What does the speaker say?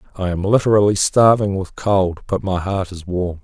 I am literally starving with cold, but my heart is warm.